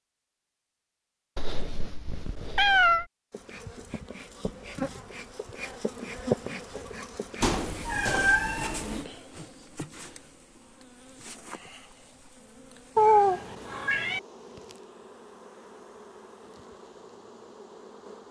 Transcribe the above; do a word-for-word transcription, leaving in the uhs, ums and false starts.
(no speech)